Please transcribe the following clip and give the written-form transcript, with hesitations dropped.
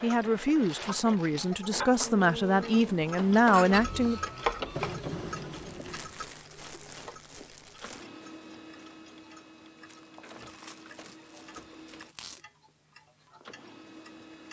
He had refused for some reason to discuss the matter that evening, and now, enacting